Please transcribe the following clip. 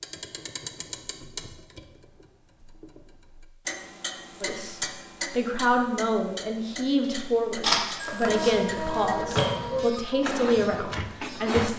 The crowd moaned and heaved forward, but again paused, looked hastily around, as if